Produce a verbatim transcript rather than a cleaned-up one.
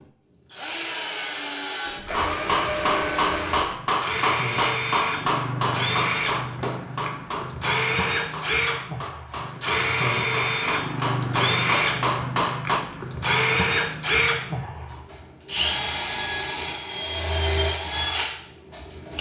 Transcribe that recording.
(no speech)